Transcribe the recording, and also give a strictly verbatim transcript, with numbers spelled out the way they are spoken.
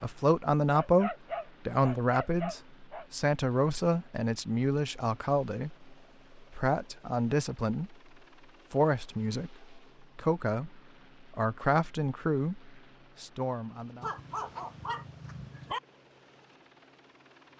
afloat on the Napo, down the rapids, Santa Rosa and its mulish alcalde, Pratt on discipline, forest music, coca, our craft and crew, storm on the Napo.